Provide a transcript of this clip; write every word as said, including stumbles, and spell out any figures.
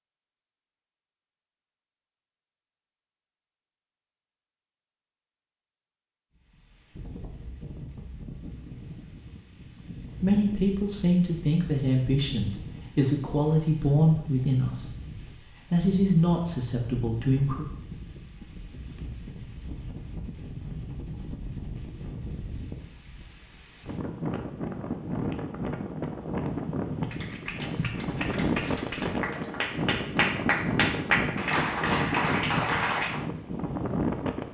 Many people seem to think that ambition is a quality born within us, that it is not susceptible to improvement.